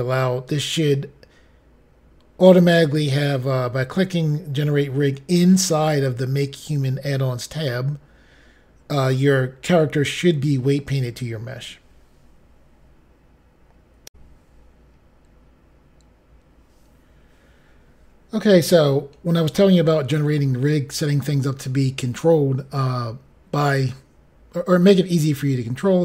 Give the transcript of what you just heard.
allow this should automatically have, by clicking Generate Rig inside of the Make Human Add-ons tab, your character should be weight painted to your mesh. Okay, so when I was telling you about generating the rig, setting things up to be controlled by, or make it easy for you to control,